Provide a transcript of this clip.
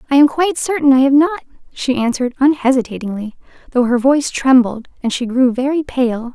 "I am quite certain I have not," she answered unhesitatingly, though her voice trembled and she grew very pale.